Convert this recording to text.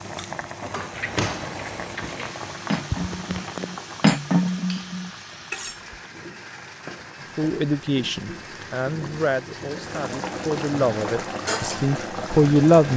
Full education and grad or study for the love of it. For you love